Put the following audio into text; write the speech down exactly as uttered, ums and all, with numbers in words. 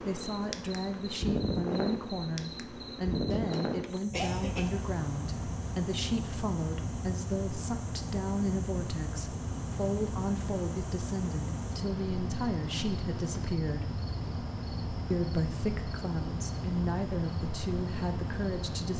They saw it drag the sheep by one corner, and then it went down underground, and the sheep followed as though sucked down in a vortex. Fold on fold it descended, till the entire sheet had disappeared, by thick clouds, and neither of the two had the courage to descend.